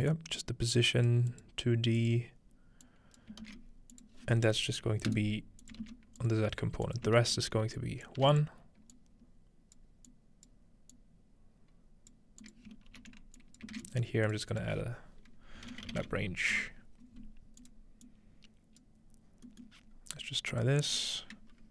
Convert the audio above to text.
Yep, just the position 2D, and that's just going to be on the Z component. The rest is going to be 1. And here I'm just going to add a map range. Let's just try this.